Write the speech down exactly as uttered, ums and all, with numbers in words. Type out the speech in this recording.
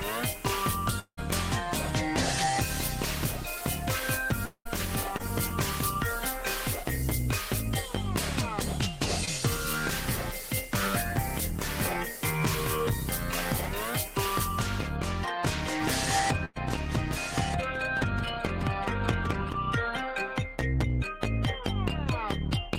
(no speech)